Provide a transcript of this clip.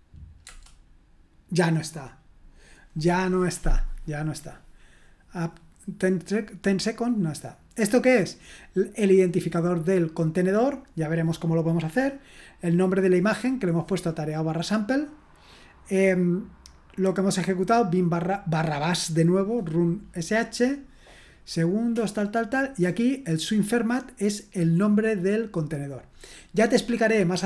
Ya no está. Ya no está. Ya no está. 10 seconds no está. ¿Esto qué es? El identificador del contenedor. Ya veremos cómo lo podemos hacer. El nombre de la imagen que le hemos puesto a tareao/sample. Lo que hemos ejecutado, bin /bash de nuevo, run sh, segundos, tal. Y aquí el swing format es el nombre del contenedor. Ya te explicaré más